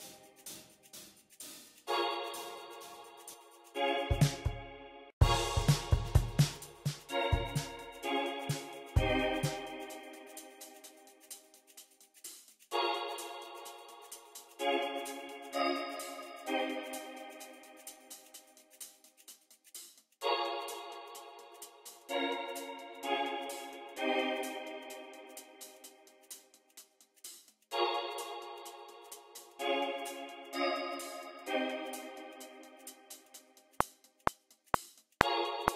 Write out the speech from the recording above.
(no speech)